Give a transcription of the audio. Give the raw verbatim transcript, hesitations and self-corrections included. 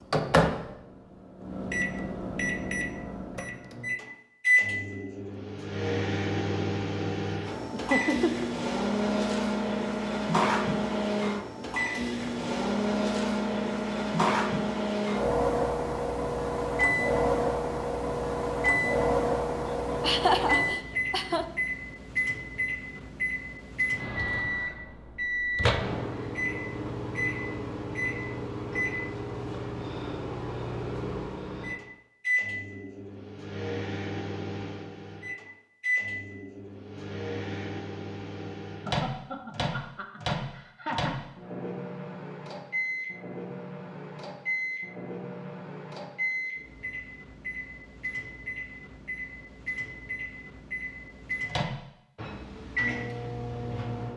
(no speech)